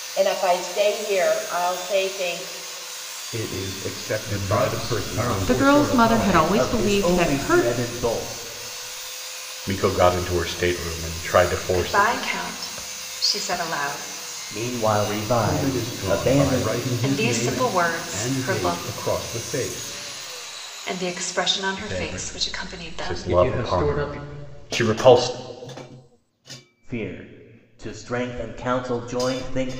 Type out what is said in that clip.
And if I stay here, I'll say things. It is accepted by the person. The girl's mother had always believed that her... Miko got into her stateroom and tried to force it. Goodbye, Count, she said aloud. Meanwhile, revived, abandoned, and these simple words, her look, across the face, and the expression on her face which accompanied them. Just love and hunger. She repulsed fear. To strength and counsel joined, think